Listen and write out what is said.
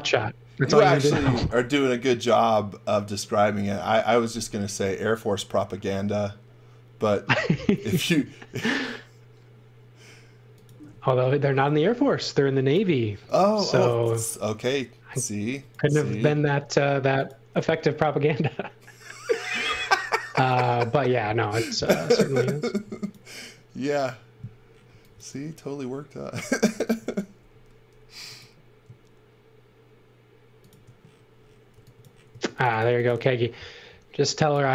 chat. You actually are doing a good job of describing it. I was just going to say Air Force propaganda, but if you... Although they're not in the Air Force, they're in the Navy. Oh, so okay. See, couldn't have been that effective propaganda. But yeah, no, it certainly is. Yeah. See, totally worked out. There you go, Keggy. Just tell her